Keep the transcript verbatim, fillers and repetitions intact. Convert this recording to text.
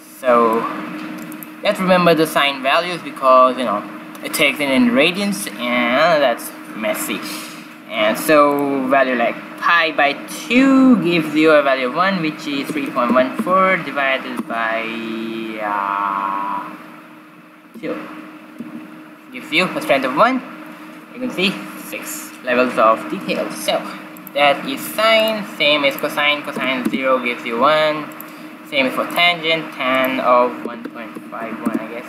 So you have to remember the sine values because, you know, it takes it in radians and that's messy. And so value like pi by two gives you a value of one, which is three point one four divided by uh, two. Gives you a strength of one. You can see six levels of detail. So that is sine, same as cosine. Cosine zero gives you one. Same as for tangent, tan of one point five one, I guess.